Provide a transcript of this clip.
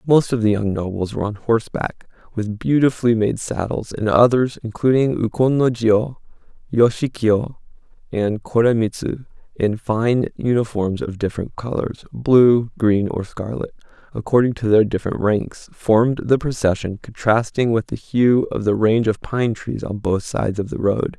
Most of the young nobles were on horseback, with beautifully made saddles, and others, including Ukon no Jio, Yoshikyo, and Koremitsu, in fine uniforms of different colors, blue, green, or scarlet, according to their different ranks, formed the procession, contrasting with the hue of the range of pine trees on both sides of the road.